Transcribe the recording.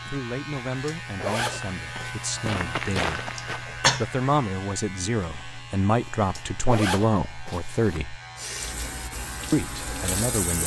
Through late November and all December, it snowed daily. The thermometer was at 0 and might drop to 20 below or 30. Creaked at another window.